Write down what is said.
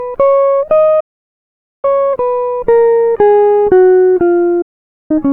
(no speech)